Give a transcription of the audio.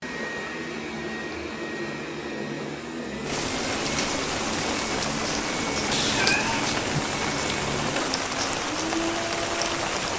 (no speech)